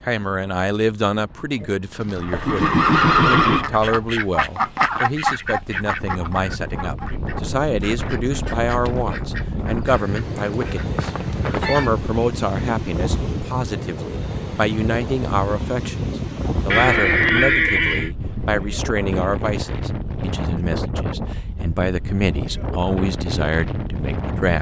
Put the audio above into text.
Kramer and I lived on a pretty good familiar footing, lived tolerably well, for he suspected nothing of my setting up. Society is produced by our wants, and government by wickedness. The former promotes our happiness positively by uniting our affections, the latter negatively by restraining our vices, speeches and messages, and by the committees always desired to make the draft.